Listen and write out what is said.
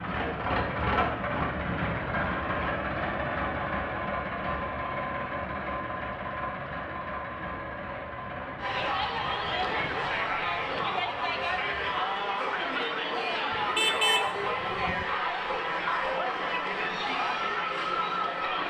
(no speech)